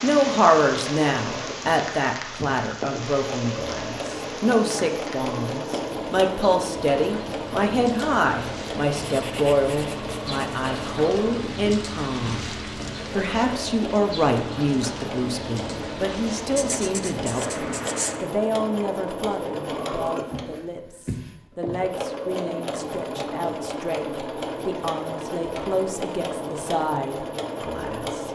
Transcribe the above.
No horrors now at that clatter of broken glass. No sick wands. My pulse steady, my head high, my step royal, my eye cold and calm. Perhaps you are right, mused the blueskin, but he still seemed to doubt me. The veil never fluttered above the lips. The legs remained stretched out straight. The arms lay close against the side.